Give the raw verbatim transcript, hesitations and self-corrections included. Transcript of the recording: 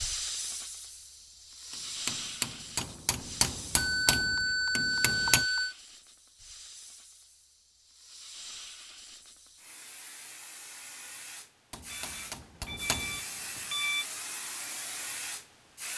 (no speech)